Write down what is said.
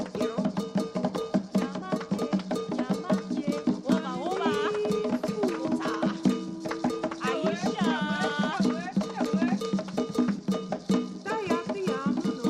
(no speech)